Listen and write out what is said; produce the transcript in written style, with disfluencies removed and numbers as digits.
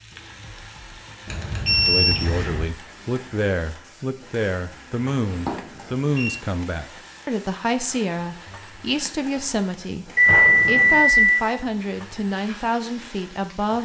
Delighted the orderly. Look there, the moon. The moon's come back. Of the High Sierra, east of Yosemite, 8,500 to 9,000 feet above